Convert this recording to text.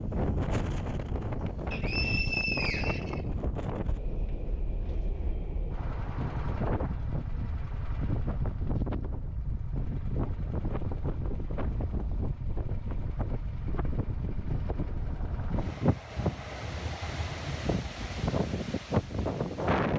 (no speech)